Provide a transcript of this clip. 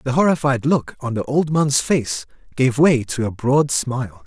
The horrified look on the old man's face gave way to a broad smile.